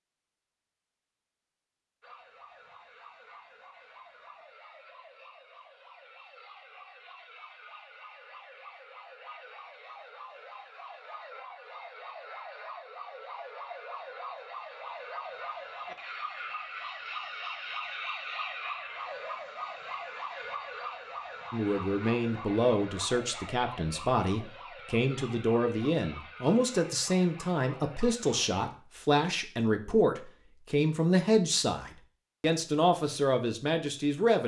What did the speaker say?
who had remained below to search the captain's body, came to the door of the inn. Almost at the same time, a pistol shot, flash, and report came from the hedge side against an officer of His Majesty's revenue.